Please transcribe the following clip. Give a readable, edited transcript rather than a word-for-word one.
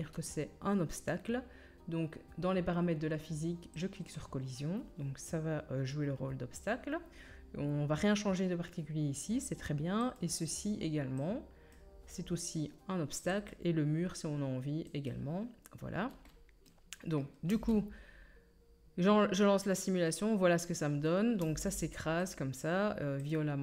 que c'est un obstacle. Donc dans les paramètres de la physique, je clique sur collision, donc ça va jouer le rôle d'obstacle. On ne va rien changer de particulier ici, c'est très bien, et ceci également, c'est aussi un obstacle, et le mur si on a envie également, voilà. Donc du coup, je lance la simulation, voilà ce que ça me donne, donc ça s'écrase comme ça, violemment.